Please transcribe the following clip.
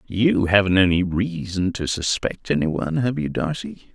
You haven't any reason to suspect anyone, have you, Darcy?